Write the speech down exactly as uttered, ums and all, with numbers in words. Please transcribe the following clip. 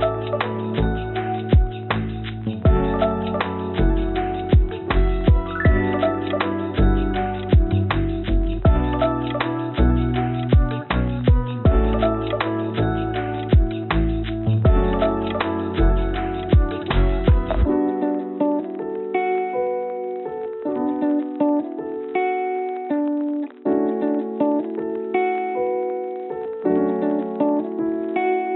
(no speech)